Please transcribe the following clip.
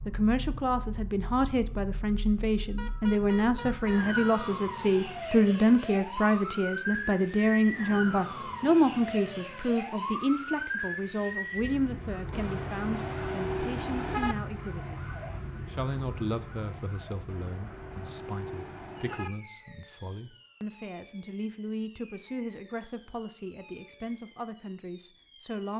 The commercial classes had been hard hit by the French invasion, and they were now suffering heavy losses at sea through the Dunkirk privateers led by the daring Jean Bart. No more conclusive proof of the inflexible resolve of William III can be found than the patience he now exhibited. Shall I not love her for herself alone, in spite of fickleness and folly? Affairs, and to leave Louis to pursue his aggressive policy at the expense of other countries, so long